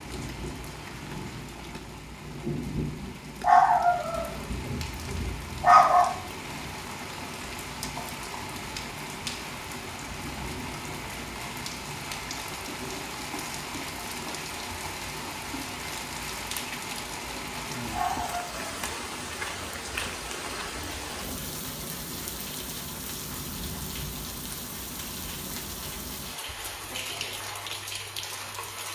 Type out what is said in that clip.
(no speech)